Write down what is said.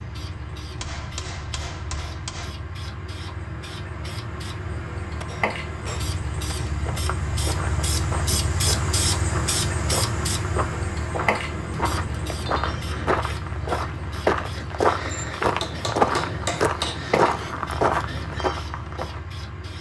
(no speech)